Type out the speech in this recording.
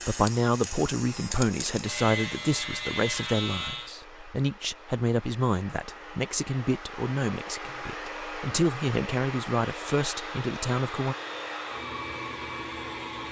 But by now the Puerto Rican ponies had decided that this was the race of their lives, and each had made up his mind that Mexican bit or no Mexican bit, until he had carried his rider first into the town of Cuautitlán.